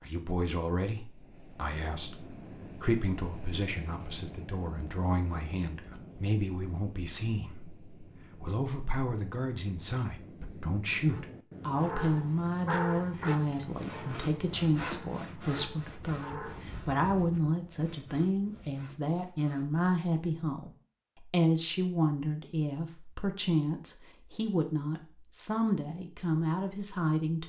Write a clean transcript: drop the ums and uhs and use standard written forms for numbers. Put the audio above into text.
"Are you boys all ready?" I asked, creeping to a position opposite the door and drawing my handgun. "Maybe we won't be seen. We'll overpower the guards inside, but don't shoot." "I'll open my door gladly and take a chance for it," whispered a third, "but I wouldn't let such a thing as that enter my happy home," as she wondered if, perchance, he would not some day come out of his hiding